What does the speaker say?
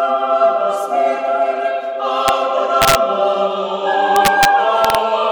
(no speech)